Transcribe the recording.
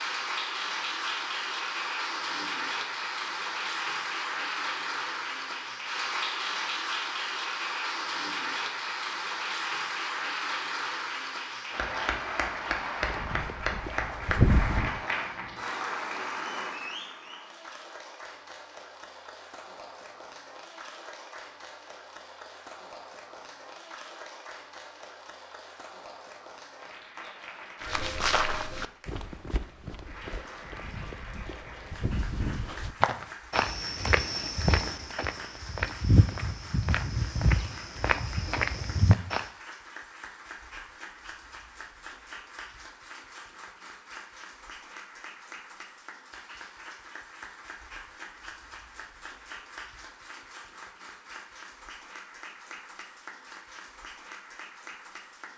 (no speech)